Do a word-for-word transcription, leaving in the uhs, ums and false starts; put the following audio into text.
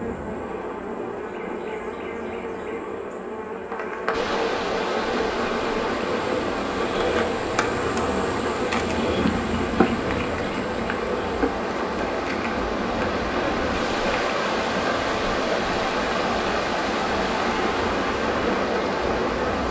(no speech)